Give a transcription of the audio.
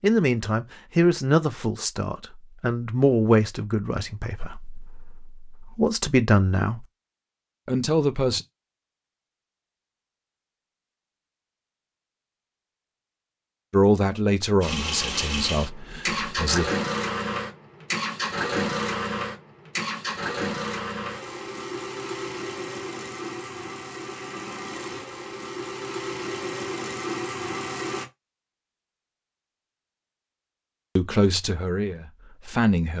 In the meantime, here is another false start and more waste of good writing paper. What's to be done now? Until the person... all that later on, he said to himself. There's little... close to her ear, fanning her.